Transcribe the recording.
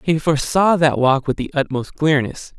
He foresaw that walk with the utmost clearness.